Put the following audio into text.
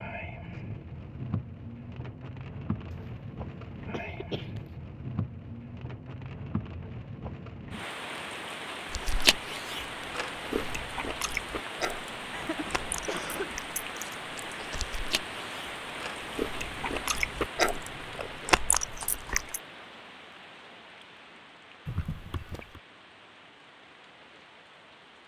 (no speech)